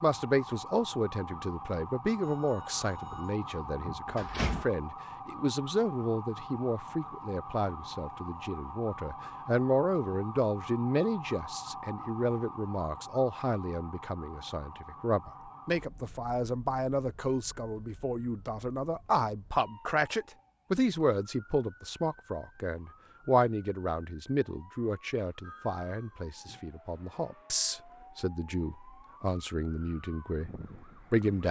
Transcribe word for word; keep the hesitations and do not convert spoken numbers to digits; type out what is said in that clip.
Master Bates was also attentive to the play, but being of a more excitable nature than his accomplished friend, it was observable that he more frequently applied himself to the gin and water, and moreover indulged in many jests and irrelevant remarks, all highly unbecoming a scientific rubber. "Make up the fires and buy another coal scuttle before you dot another I, Pub Cratchit." With these words he pulled up the smock-frock, and, winding it around his middle, drew a chair to the fire and placed his feet upon the hob. "Psst," said the Jew, answering the mute inquiry. "Bring him down."